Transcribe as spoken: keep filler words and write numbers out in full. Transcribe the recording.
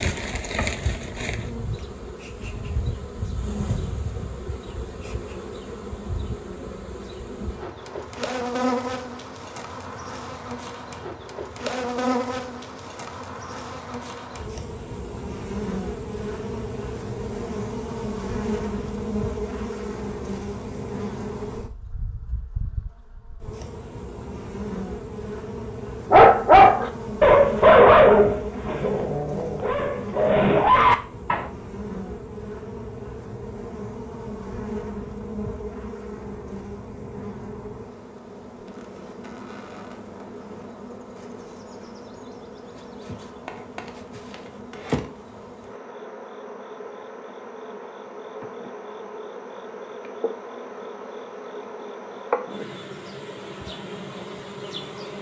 (no speech)